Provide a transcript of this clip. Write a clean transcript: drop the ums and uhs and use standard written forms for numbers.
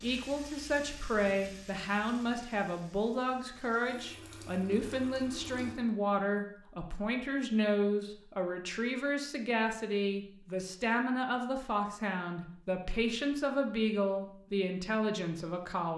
Equal to such prey, the hound must have a bulldog's courage, a Newfoundland's strength in water, a pointer's nose, a retriever's sagacity, the stamina of the foxhound, the patience of a beagle, the intelligence of a collie.